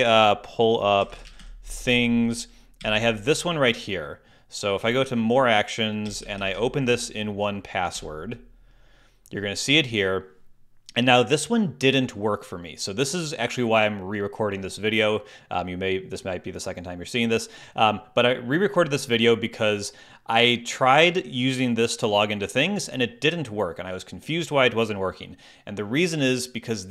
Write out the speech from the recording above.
pull up things, and I have this one right here. So if I go to more actions and I open this in 1Password, you're going to see it here. And now this one didn't work for me. So this is actually why I'm re-recording this video. This might be the second time you're seeing this, but I re-recorded this video because I tried using this to log into things and it didn't work. And I was confused why it wasn't working. And the reason is because